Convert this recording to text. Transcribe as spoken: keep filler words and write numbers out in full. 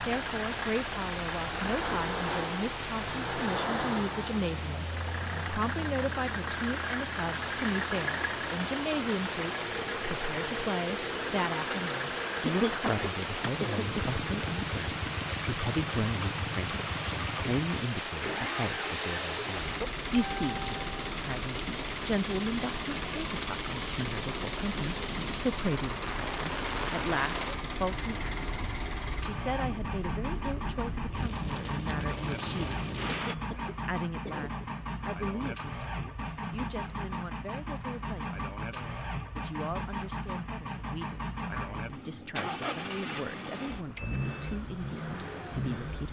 Therefore, Grace Harlow lost no time in getting Miss Thompson's permission to use the gymnasium, and promptly notified her team and the subs to meet there, in gymnasium suits, prepared to play that afternoon. The little carpenter before the light pressed her invitation, whose heavy gray laced cravat plainly indicated the head's disordered view. "You see," cried Mrs. "gentlewomen doth not care to talk in chamber before company, so pray be not present." At last, faltering accents, she said I had made a very ill choice of a counsellor in the matter in which she was concerned, adding at last, "I believe, Mister Booth, you gentlemen want very little advice in these affairs, which you all understand better than we do." In discharge of every word, every one of them was too indecent to be repeated.